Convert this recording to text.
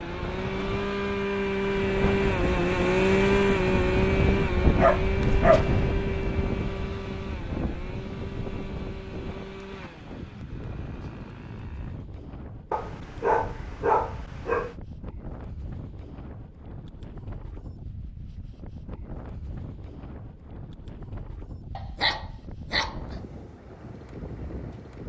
(no speech)